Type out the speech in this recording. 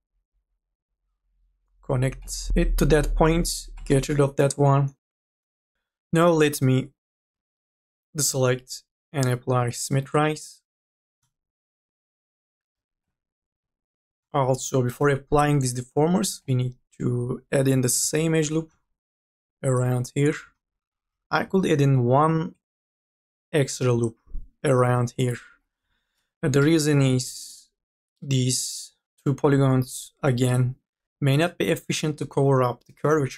Connect it to that point, get rid of that one. Now let me deselect and apply symmetrize. Also, before applying these deformers, we need to add in the same edge loop around here. I could add in one extra loop around here. The reason is these two polygons again may not be efficient to cover up the curvature